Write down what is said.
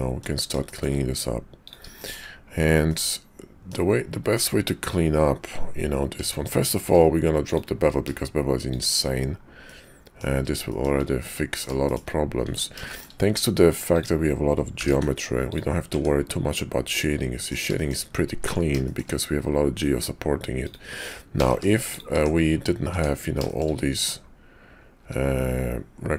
Now we can start cleaning this up. And the best way to clean up, you know, this one, first of all, we're gonna drop the bevel because bevel is insane. And this will already fix a lot of problems. Thanks to the fact that we have a lot of geometry, we don't have to worry too much about shading. You see, shading is pretty clean because we have a lot of geo supporting it. Now, if we didn't have, you know, all these